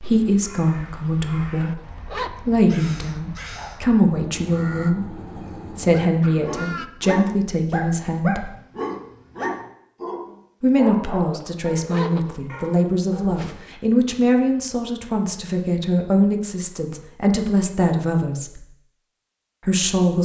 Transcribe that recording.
He is gone, Commodore. Lay him down. Come away to your room, said Henrietta, gently taking his hand. We may not pause to trace minutely the labours of love, in which Marian sought at once to forget her own existence and to bless that of others. Her shawl was